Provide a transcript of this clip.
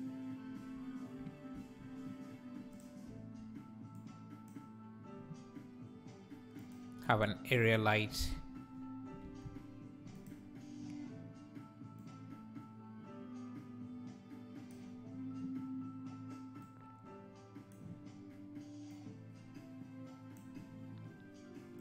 Have an area light.